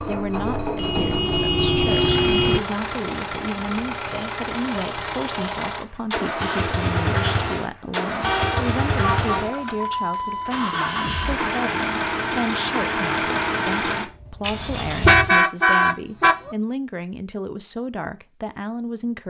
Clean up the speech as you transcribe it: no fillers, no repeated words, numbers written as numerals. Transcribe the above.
They were not adherents of his church, and he did not believe that even a newsboy had any right to force himself upon people who only wished to let alone. The resemblance to a very dear childhood friend of mine was so startling that I am sure it cannot be accidental. Plausible errands to Mrs. Danby, and lingering until it was so dark that Alan was encouraged